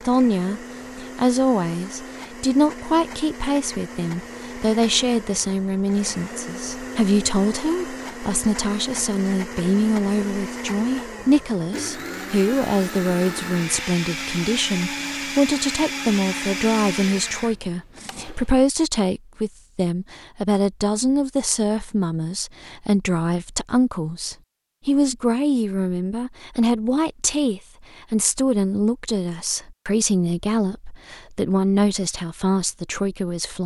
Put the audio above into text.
Thonya, as always, did not quite keep pace with them, though they shared the same reminiscences. "Have you told her?" asked Natasha, suddenly beaming all over with joy. Nicholas, who, as the roads were in splendid condition, wanted to take them all for a drive in his troika, proposed to take with them about a dozen of the serf mummers and drive to Uncle's. He was grey, you remember, and had white teeth, and stood and looked at us, increasing their gallop, that one noticed how fast the troika was flying.